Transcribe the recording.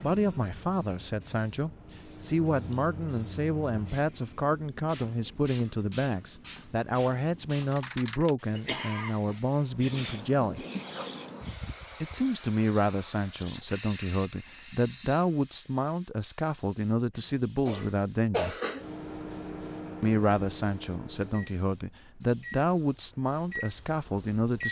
"Body of my father," said Sancho. "See what Martin and Sable and pads of carton cotton is putting into the bags, that our heads may not be broken and our bones beaten to jelly." "It seems to me rather, Sancho," said Don Quixote, "that thou wouldst mount a scaffold in order to see the bulls without danger." "Me rather, Sancho," said Don Quixote, "that thou wouldst mount a scaffold in order to